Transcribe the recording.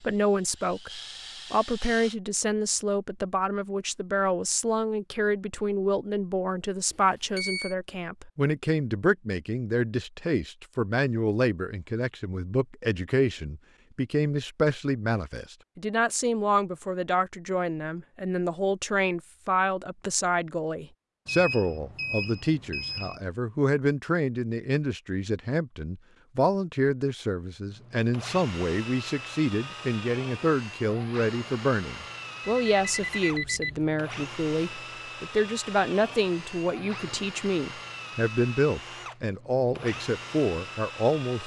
but no one spoke. All preparing to descend the slope at the bottom of which the barrel was slung and carried between Wilton and Bourne to the spot chosen for their camp. When it came to brickmaking, their distaste for manual labor in connection with book education became especially manifest. It did not seem long before the doctor joined them, and then the whole train filed up the side gully. Several of the teachers, however, who had been trained in the industries at Hampton, volunteered their services, and in some way we succeeded in getting a third kiln ready for burning. Well, yes, a few, said the American coolly, but they're just about nothing to what you could teach me. Have been built, and all except 4 are almost